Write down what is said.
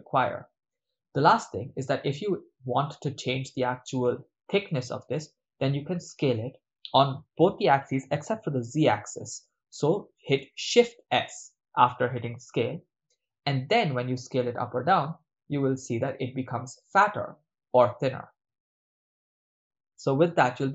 acquire. The last thing is that if you want to change the actual thickness of this, then you can scale it on both the axes except for the z-axis. So hit Shift S after hitting scale, and then when you scale it up or down, you will see that it becomes fatter or thinner. So with that, you'll